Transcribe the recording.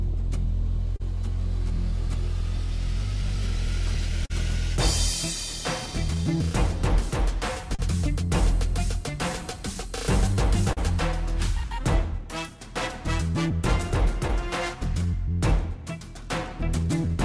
(no speech)